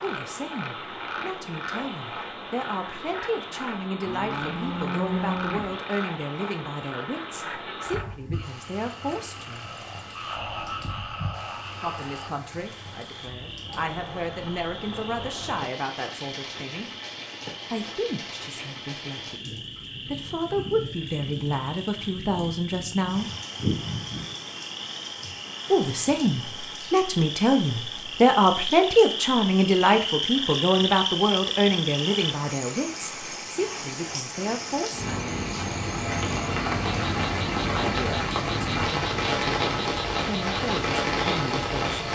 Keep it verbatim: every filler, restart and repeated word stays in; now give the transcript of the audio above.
Oh, Sam, let me tell you, there are plenty of charming and delightful people going about the world earning their living by their wits, simply because they are forced to. Not in this country, I declared. I have heard that Americans are rather shy about that sort of thing. I think, she said reflectively, that Father would be very glad of a few thousand just now. All the same, let me tell you, there are plenty of charming and delightful people going about the world earning their living by their wits, simply because they are forced to. My dear, she whispered, then her face became a trifle pained.